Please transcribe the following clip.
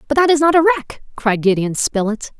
"But that is not a wreck," cried Gideon Spilett.